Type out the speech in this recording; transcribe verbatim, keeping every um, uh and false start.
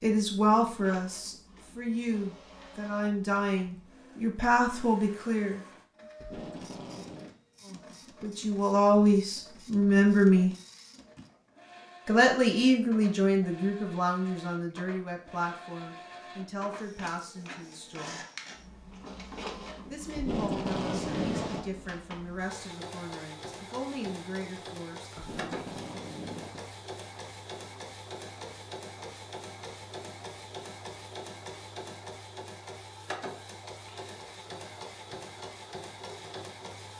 It is well for us, for you, that I am dying. Your path will be clear, but you will always remember me. Galetley eagerly joined the group of loungers on the dirty, wet platform, and Telford passed into the store. This Midwall house seems to be different from the rest of the Cornerites, if only in the greater force of the day.